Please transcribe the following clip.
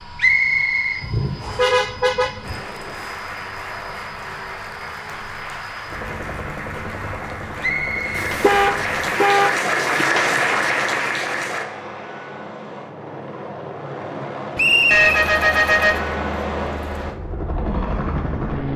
(no speech)